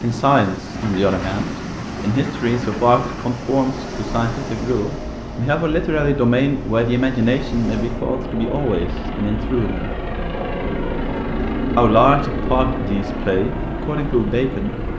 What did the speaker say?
In science, on the other hand, in history so far as it conforms to scientific rule, we have a literary domain where the imagination may be thought to be always an intruder. How large a part these play, according to Bacon,